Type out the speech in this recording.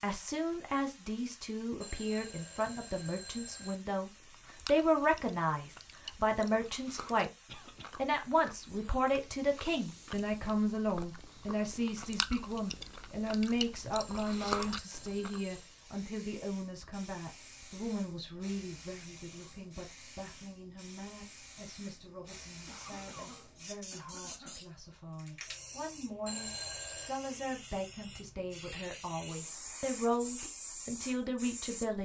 As soon as these two appeared in front of the merchant's window, they were recognized by the merchant's wife, and at once reported to the king. Then I comes along, and I sees this big one, and I makes up my mind to stay here until the owners come back. The woman was really very good looking, but baffling in her manner, as Mr. Robertson had said, and very hard to classify. One morning, Salazar begged him to stay with her always. They rode until they reached a village.